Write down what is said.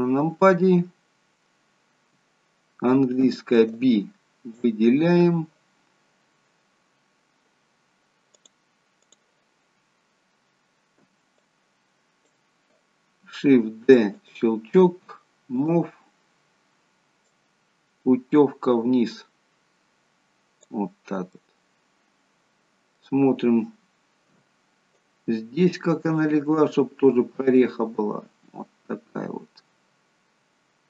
numpad. Английское B выделяем. Shift-D, щелчок, Move, путевка вниз. Вот так вот. Смотрим здесь, как она легла, чтобы тоже прореха была. Вот такая вот.